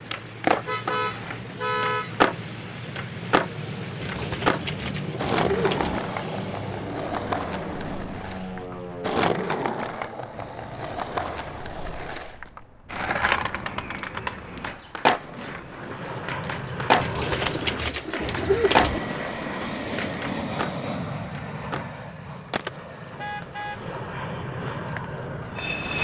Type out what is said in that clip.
(no speech)